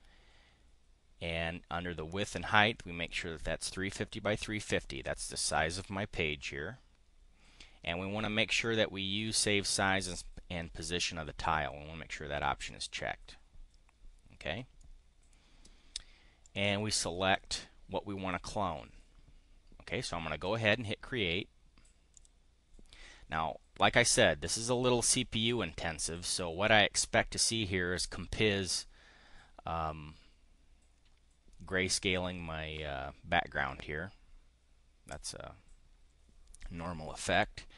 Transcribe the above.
And under the width and height, we make sure that that's 350 by 350. That's the size of my page here. And we want to make sure that we use save size and position of the tile. We want to make sure that option is checked. Okay. And we select what we want to clone. Okay, so I'm going to go ahead and hit create. Now, like I said, this is a little CPU intensive, so what I expect to see here is Compiz grayscaling my background here. That's a normal effect.